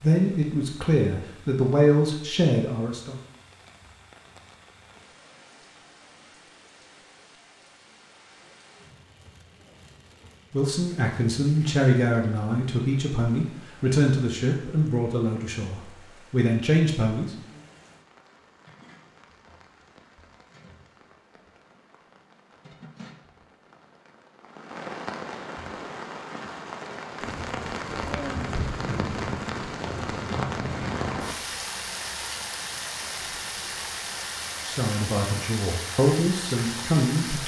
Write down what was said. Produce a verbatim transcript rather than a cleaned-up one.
Then it was clear that the whales shared our stuff. Wilson, Atkinson, Cherry Garrett and I took each a pony, returned to the ship and brought a load ashore. We then changed ponies, shine about ashore. Boldness and cunning